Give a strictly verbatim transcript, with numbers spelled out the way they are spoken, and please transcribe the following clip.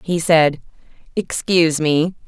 He said, "Excuse me."